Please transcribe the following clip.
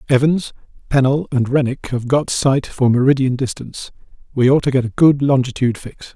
Evans, Pennell and Rennick have got sight for meridian distance. We ought to get a good longitude fix.